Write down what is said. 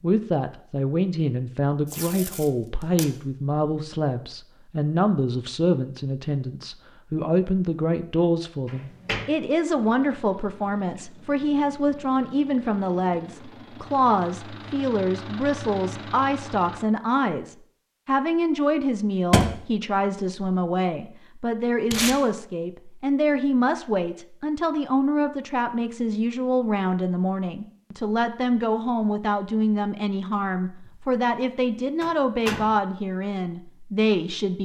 With that, they went in and found a great hall paved with marble slabs, and numbers of servants in attendance, who opened the great doors for them. It is a wonderful performance, for he has withdrawn even from the legs, claws, feelers, bristles, eye stalks, and eyes. Having enjoyed his meal, he tries to swim away, but there is no escape, and there he must wait until the owner of the trap makes his usual round in the morning, to let them go home without doing them any harm, for that if they did not obey God herein, they should be